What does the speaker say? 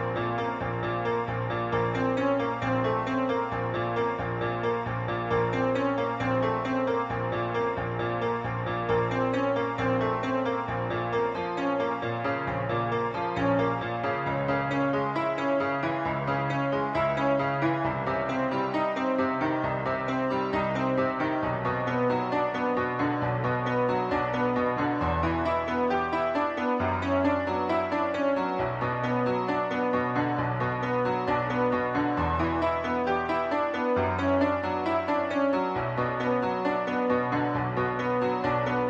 (no speech)